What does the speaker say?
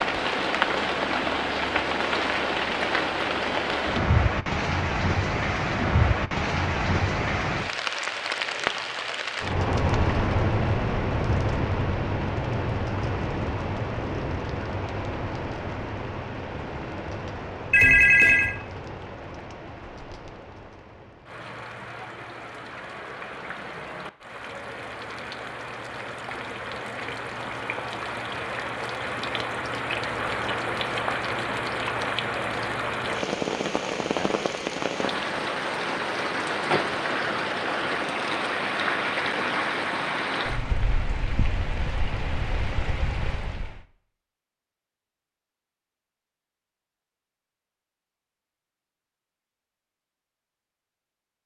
(no speech)